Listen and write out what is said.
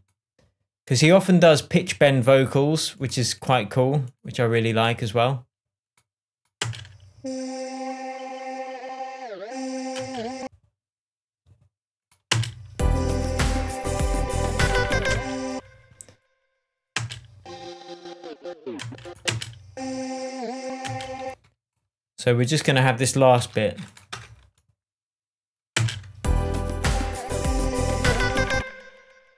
Because he often does pitch bend vocals, which is quite cool, which I really like as well. So we're just going to have this last bit.